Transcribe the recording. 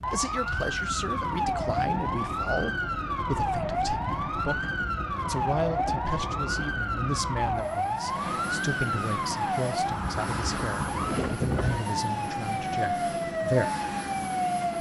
Is it your pleasure, sir, that we decline and we fall with a feint of tea? Book, it's a wild, tempestuous evening when this man that was, stooping to rake some hailstones out of his hair with an end of his own drowned jet. There,